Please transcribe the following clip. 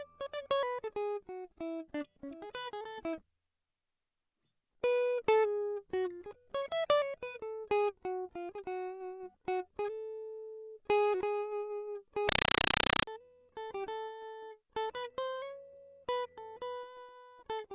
(no speech)